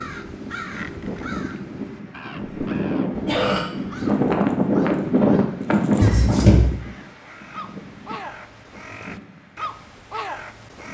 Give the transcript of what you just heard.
(no speech)